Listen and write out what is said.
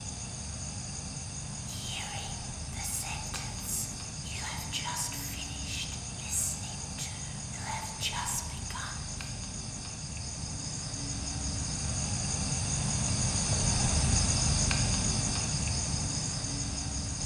Hearing the sentence you have just finished listening to, you have just begun.